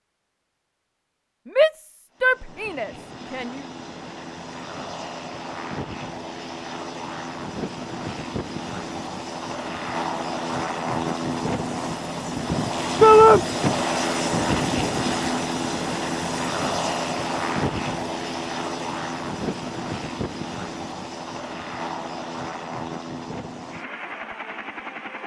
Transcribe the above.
Mr. Penis, can you... Philip!